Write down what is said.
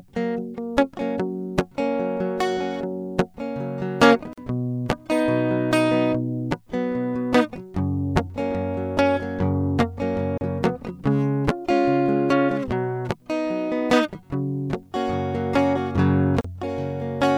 (no speech)